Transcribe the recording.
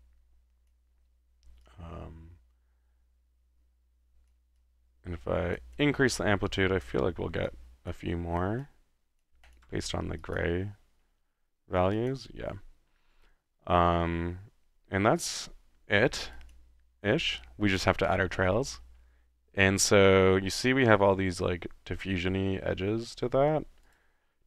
And if I increase the amplitude, I feel like we'll get a few more based on the gray values. Yeah. And that's it-ish. We just have to add our trails. And so you see we have all these like diffusion-y edges to that.